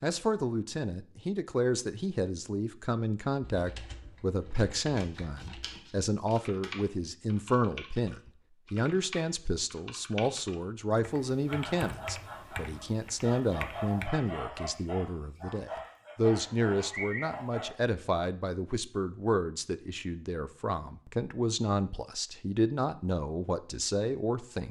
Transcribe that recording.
As for the lieutenant, he declares that he had his leaf come in contact with a Pexan gun as an author with his infernal pen. He understands pistols, small swords, rifles, and even cannons, but he can't stand up when penwork is the order of the day. Those nearest were not much edified by the whispered words that issued therefrom. Kent was nonplussed. He did not know what to say or think.